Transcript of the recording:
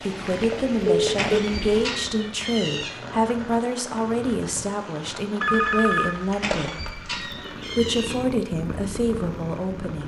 He quitted the militia and engaged in trade, having brothers already established in a good way in London, which afforded him a favorable opening.